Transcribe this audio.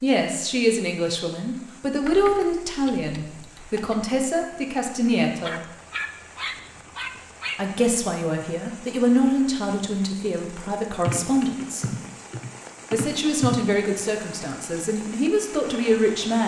Yes, she is an Englishwoman, but the widow of an Italian, the Contessa di Castagneto. I guess why you are here, that you are not entitled to interfere with private correspondence. The Situ is not in very good circumstances, and he was thought to be a rich man.